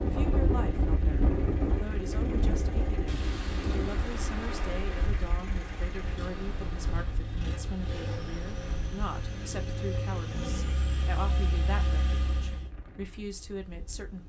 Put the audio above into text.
View your life out there, although it is only just beginning. Did a lovely summer's day ever dawn with greater purity than has marked the commencement of your career? Not, except through cowardice. I offer you that refuge. Refuse to admit certain